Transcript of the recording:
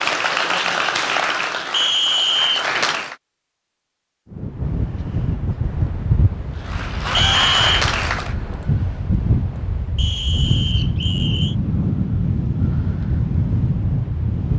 (no speech)